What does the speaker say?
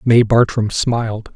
May Bartram smiled.